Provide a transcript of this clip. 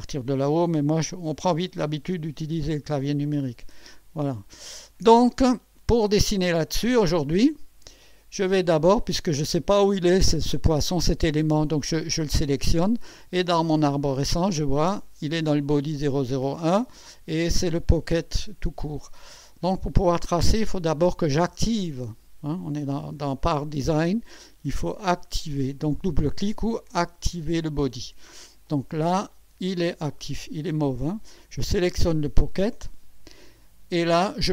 partir de là-haut, mais moi, on prend vite l'habitude d'utiliser le clavier numérique. Voilà. Donc, pour dessiner là-dessus, aujourd'hui, je vais d'abord, puisque je ne sais pas où il est, ce poisson, cet élément, donc je le sélectionne. Et dans mon arborescence, je vois, il est dans le body 001 et c'est le pocket tout court. Donc pour pouvoir tracer, il faut d'abord que j'active. On est dans Part Design, il faut activer. Donc double-clic ou activer le body. Donc là, il est actif, il est mauve. Je sélectionne le pocket et là, je